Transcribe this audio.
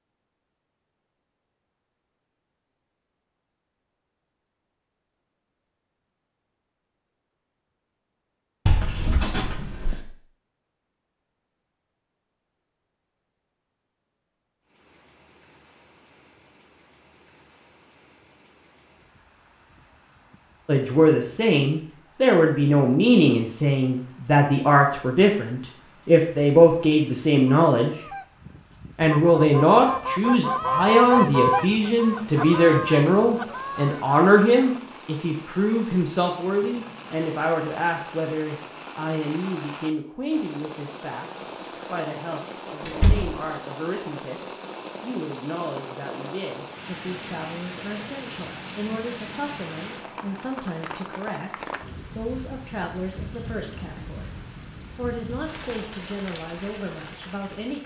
Were the same, there would be no meaning in saying that the arts were different, if they both gave the same knowledge. And will they not choose Ion the Ephesian to be their general, and honor him if he prove himself worthy? And if I were to ask whether I and you became acquainted with this fact by the help of the same art of arithmetic, you would acknowledge that we did. But these travelers are essential in order to supplement, and sometimes to correct, those of travelers of the first category. For it is not safe to generalize overmuch about anything